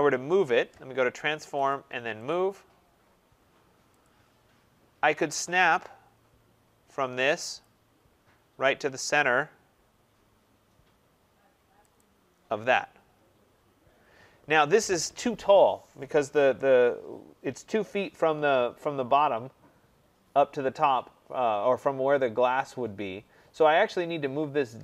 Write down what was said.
I were to move it, let me go to transform and then move, I could snap from this right to the center of that. Now this is too tall because it's 2 feet from the bottom up to the top, or from where the glass would be. So I actually need to move this